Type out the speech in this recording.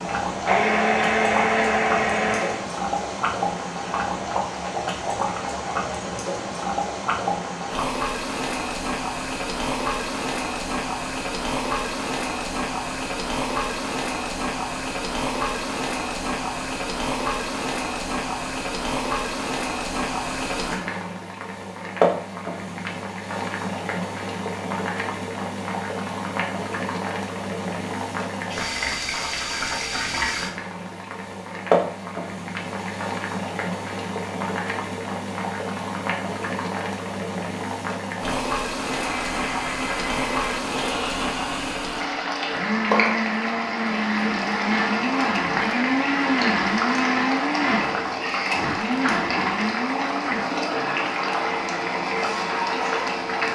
(no speech)